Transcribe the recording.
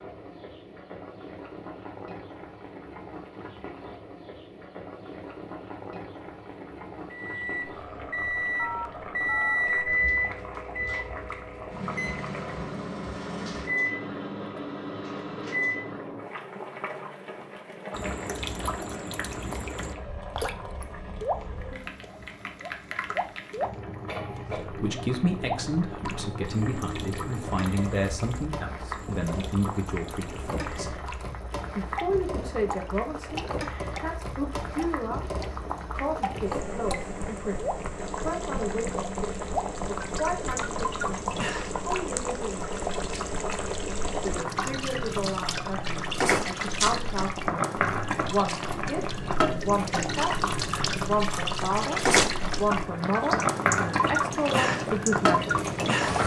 Which gives me excellent hopes of getting behind it and finding there something else than an individual creature frogs. Before you could say Jack Robinson, Cat looked you up, called the kid low and pretty, quite on the way of the but quite like the picture, only a little with a trivial laugh and to count out 1 for kid, 1 for cat, 1 for father, 1 for mother, and an extra 1 for good method.